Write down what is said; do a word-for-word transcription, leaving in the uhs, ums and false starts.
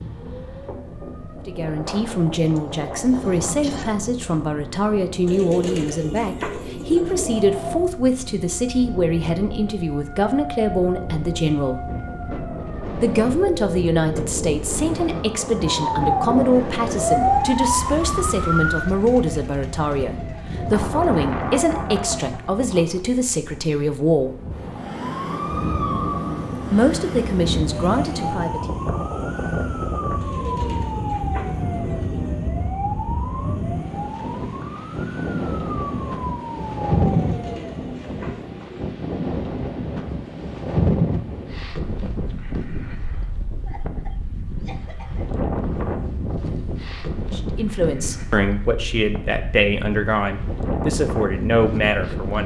A guarantee from General Jackson for a safe passage from Barataria to New Orleans and back, he proceeded forthwith to the city where he had an interview with Governor Claiborne and the General. The government of the United States sent an expedition under Commodore Patterson to disperse the settlement of marauders at Barataria. The following is an extract of his letter to the Secretary of War. Most of the commissions granted to privateers influence during what she had that day undergone. This afforded no matter for one